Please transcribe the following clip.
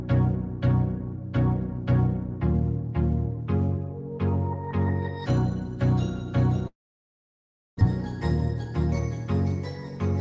(no speech)